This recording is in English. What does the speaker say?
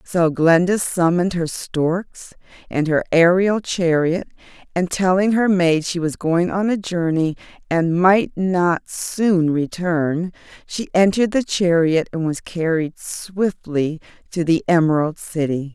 So Glenda summoned her storks and her aerial chariot, and telling her maid she was going on a journey and might not soon return, she entered the chariot and was carried swiftly to the Emerald City.